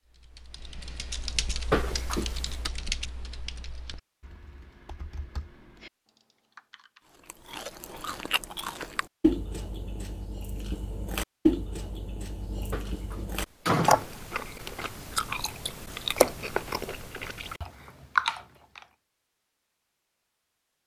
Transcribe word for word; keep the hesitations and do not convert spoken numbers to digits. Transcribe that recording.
(no speech)